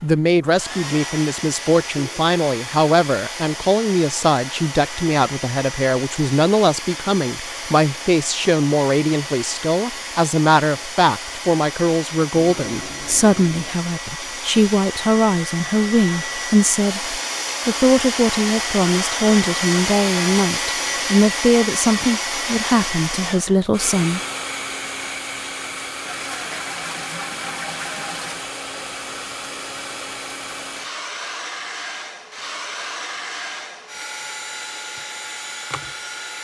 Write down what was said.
The maid rescued me from this misfortune finally, however, and calling me aside, she decked me out with a head of hair which was nonetheless becoming. My face shone more radiantly still, as a matter of fact, for my curls were golden. Suddenly, however, she wiped her eyes on her wing and said, the thought of what he had promised haunted him day and night, and the fear that something would happen to his little son.